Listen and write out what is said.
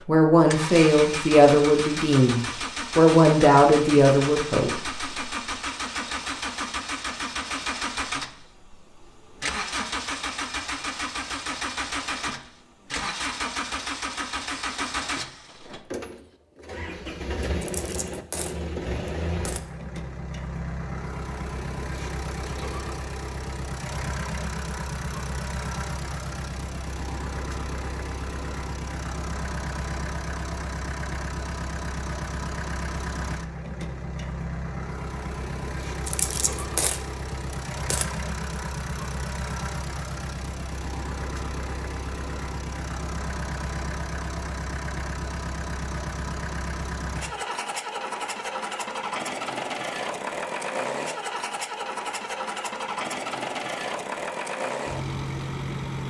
Where one failed, the other would redeem. Where one doubted, the other would hope.